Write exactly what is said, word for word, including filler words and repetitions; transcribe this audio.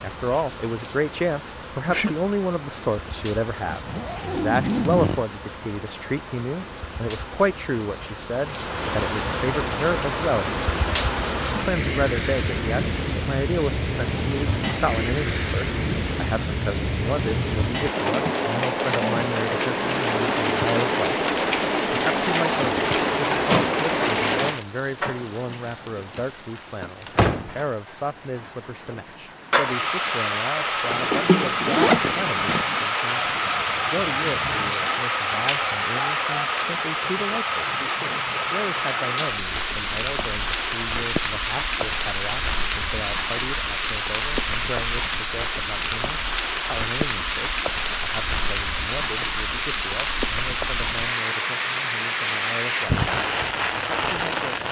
After all, it was a great chance, perhaps the only one of the sort she would ever have. Missus Ash could well afford to give Katie this treat, he knew, and it was quite true what she said, that it was a favorite for her as well. My plans were rather vague as yet. My idea was to spend two weeks in Scotland and England first. I have some cousins in London who will be good to us, and an old friend of mine married a Christian and moved to the Isle of Wight. Perhaps you might know this. This is called Flip with a warm and very pretty woolen wrapper of dark blue flannel, and a pair of soft knitted slippers to match. Jody sister and I found a bunch of flowers and animals. Go to Europe for your first lives and English and simply too delightful. Rose had by no means been idle during the three years and a half of Cataract, since they all partied at Vancouver, and during which the girls had not seen us. Our honeymoon trip, I have some cousins in London who would be good to us, and a friend of mine married a gentleman who lives on the Isle of Wight.